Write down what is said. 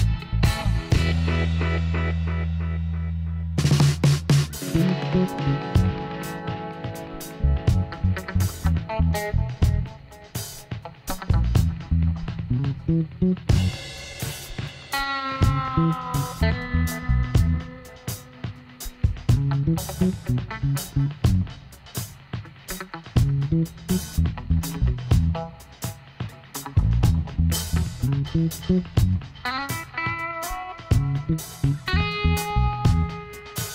(no speech)